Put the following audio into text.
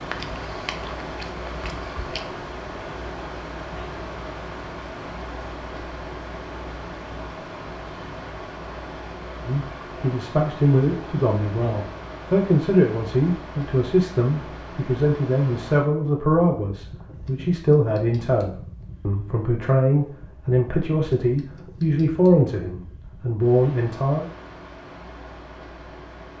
He dispatched him with it to Domney. Very considerate was he, and to assist them, he presented them with several of the paraguas, which he still had in tow, from portraying an impetuosity usually foreign to him, and born entire